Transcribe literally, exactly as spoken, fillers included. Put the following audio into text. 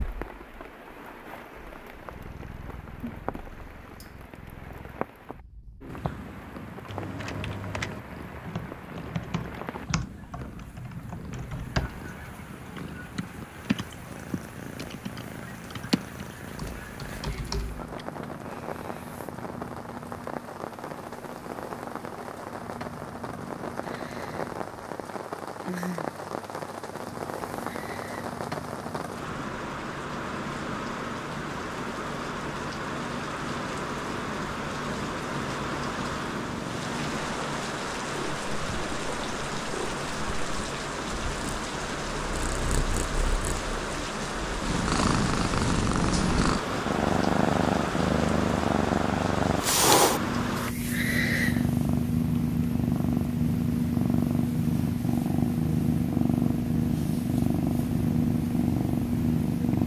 (no speech)